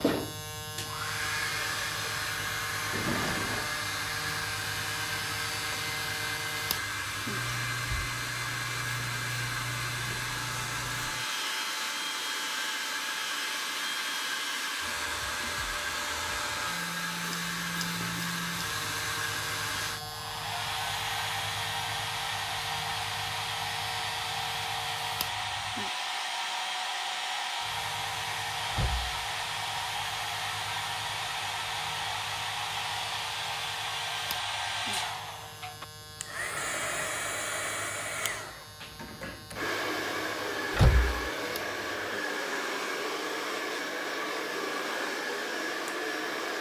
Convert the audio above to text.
(no speech)